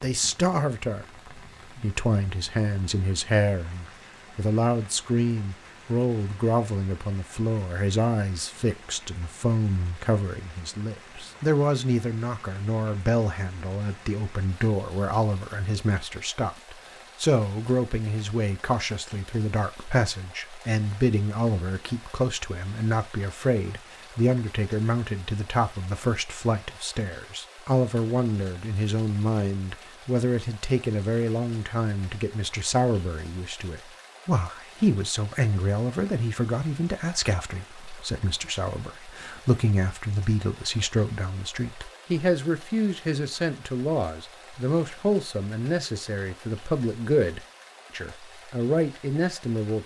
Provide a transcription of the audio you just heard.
They starved her. He twined his hands in his hair and, with a loud scream, rolled grovelling upon the floor, his eyes fixed and foam covering his lips. There was neither knocker nor bell handle at the open door where Oliver and his master stopped, so, groping his way cautiously through the dark passage, and bidding Oliver keep close to him and not be afraid, the undertaker mounted to the top of the first flight of stairs. Oliver wondered in his own mind whether it had taken a very long time to get Mr. Sowerberry used to it. "Why, he was so angry, Oliver, that he forgot even to ask after you," said Mr. Sowerberry, looking after the beadle as he strode down the street. "He has refused his assent to laws, the most wholesome and necessary for the public good, a right inestimable